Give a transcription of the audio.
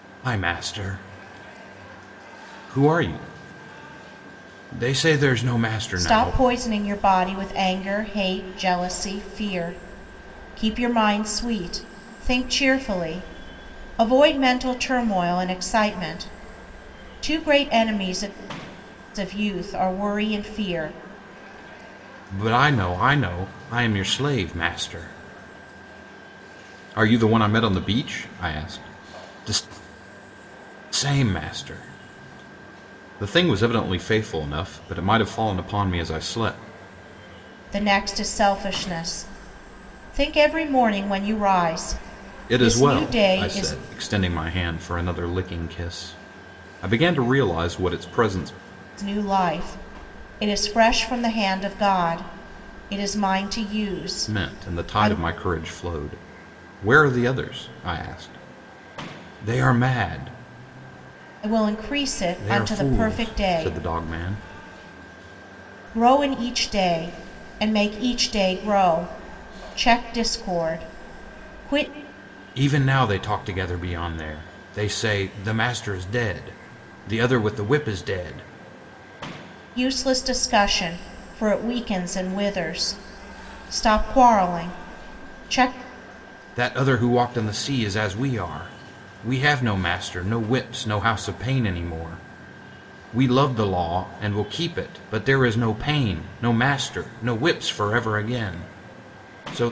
"My master." "Who are you? They say there's no master now." Stop poisoning your body with anger, hate, jealousy, fear. Keep your mind sweet. Think cheerfully. Avoid mental turmoil and excitement. Two great enemies of youth are worry and fear. "But I know. I am your slave, master." "Are you the one I met on the beach?" I asked. "The same, master." The thing was evidently faithful enough, but it might have fallen upon me as I slept. The next is selfishness. Think every morning when you rise. "It is well," I said, extending my hand for another licking kiss. I began to realize what its presence was. New life. It is fresh from the hand of God. It is mine to use. Meant, and the tide of my courage flowed. "Where are the others?" I asked. "They are mad." "I will increase it unto the perfect day," said the dog man. Grow in each day, and make each day grow. Check discord. Quit. "Even now they talk together beyond there. They say, 'The master is dead. The other with the whip is dead.'" Useless discussion, for it weakens and withers. Stop quarreling. Check. "That other who walked on the sea is as we are. We have no master, no whips, no house of pain anymore. We love the law and will keep it, but there is no pain, no master, no whips forever again. So